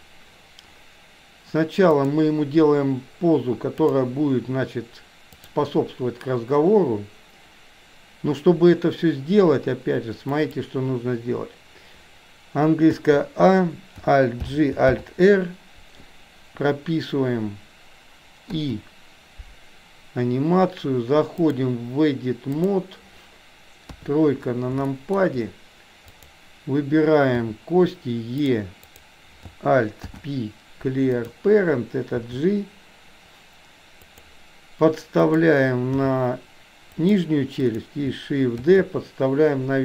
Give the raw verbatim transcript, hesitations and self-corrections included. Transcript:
Сначала мы ему делаем позу, которая будет, значит, способствовать к разговору. Но чтобы это все сделать, опять же, смотрите, что нужно сделать. Английское А, Alt-G, Alt-R. Прописываем и анимацию. Заходим в Edit Mode. Тройка на нампаде. Выбираем кости E, Alt-P, Clear Parent, это G. Подставляем на нижнюю челюсть и Shift-D подставляем на